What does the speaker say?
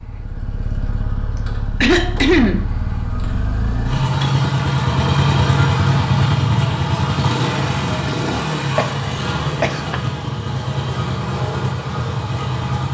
(no speech)